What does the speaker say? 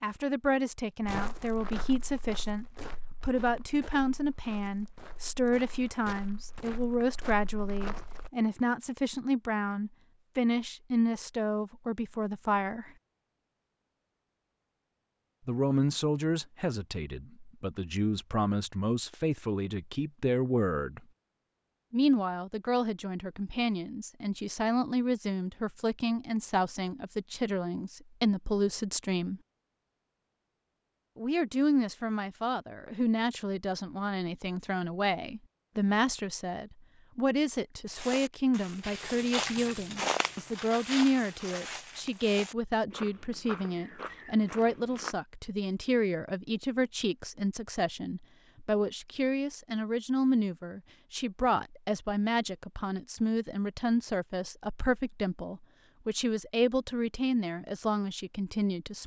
After the bread is taken out, there will be heat sufficient. Put about 2 pounds in a pan, stir it a few times, it will roast gradually, and if not sufficiently brown, finish in a stove or before the fire. The Roman soldiers hesitated, but the Jews promised most faithfully to keep their word. Meanwhile, the girl had joined her companions, and she silently resumed her flicking and sousing of the chitterlings in the pellucid stream. "We are doing this for my father, who naturally doesn't want anything thrown away," the master said. "What is it to sway a kingdom by courteous yielding?" As the girl drew nearer to it, she gave, without Jude perceiving it, an adroit little suck to the interior of each of her cheeks in succession, by which curious and original maneuver she brought, as by magic upon its smooth and rotund surface, a perfect dimple, which she was able to retain there as long as she continued to